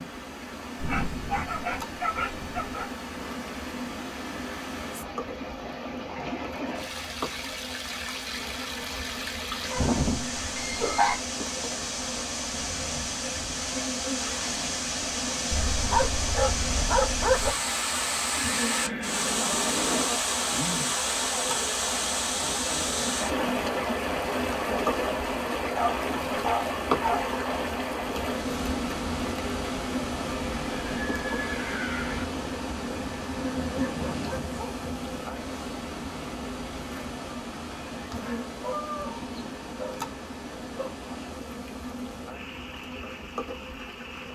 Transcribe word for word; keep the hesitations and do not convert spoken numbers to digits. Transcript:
(no speech)